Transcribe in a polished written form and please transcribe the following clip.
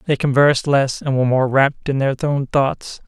They conversed less and were more wrapped in their own thoughts.